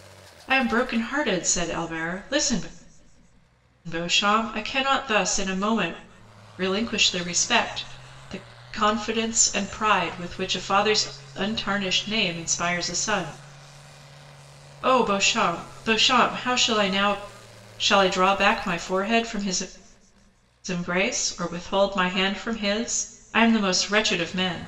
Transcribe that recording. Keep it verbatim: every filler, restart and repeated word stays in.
I am broken hearted, said Albert. Listen, Beauchamp, I cannot thus in a moment relinquish the respect, the confidence and pride with which a father's untarnished name inspires a son. Oh, Beauchamp, Beauchamp, how shall I now? Shall I draw back my forehead from his embrace, or withhold my hand from his? I am the most wretched of men.